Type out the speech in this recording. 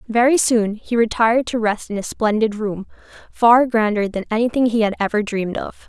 Very soon, he retired to rest in a splendid room, far grander than anything he had ever dreamed of.